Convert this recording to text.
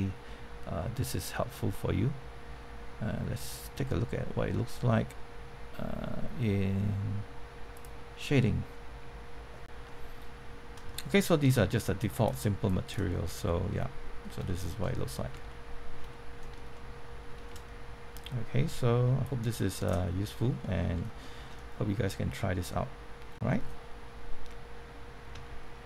this is helpful for you. Let's take a look at what it looks like in shading. Okay, so these are just a default simple materials. So yeah, so this is what it looks like. Okay, so I hope this is useful, and hope you guys can try this out. All right.